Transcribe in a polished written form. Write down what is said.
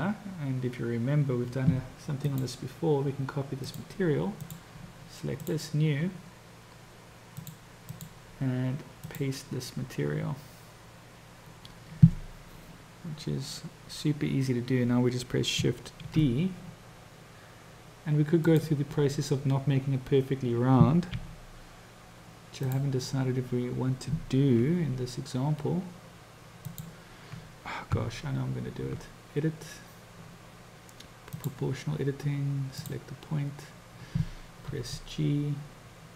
And if you remember, we've done something on this before. We can copy this material, select this, new, and paste this material, which is super easy to do. Now we just press Shift D, and we could go through the process of not making it perfectly round, which I haven't decided if we want to do in this example. Oh gosh, I know I'm going to do it. Edit, proportional editing, select the point, press G,